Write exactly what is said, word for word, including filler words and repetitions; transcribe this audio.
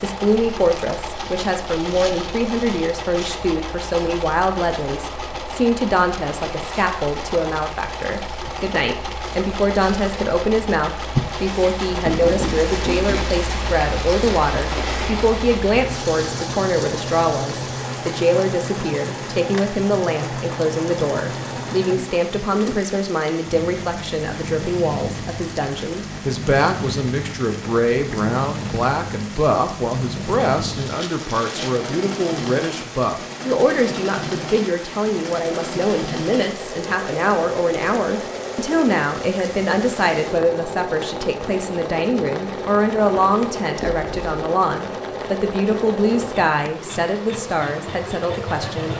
This gloomy fortress, which has for more than three hundred years furnished food for so many wild legends, seemed to Dantes like a scaffold to a malefactor. Good night. And before Dantes could open his mouth, before he had noticed where the jailer placed his bread or the water, before he had glanced towards the corner where the straw was, the jailer disappeared, taking with him the lamp and closing the door, leaving stamped upon the prisoner's mind the dim reflection of the dripping walls of his dungeon. His back was a mixture of gray, brown, black, and buff, while his breast and underparts were a beautiful reddish buff. Your orders do not forbid your telling me what I must know in ten minutes, in half an hour, or an hour. Until now, it had been undecided whether the supper should take place in the dining room or under a long tent erected on the lawn. But the beautiful blue sky, studded with stars, had settled the question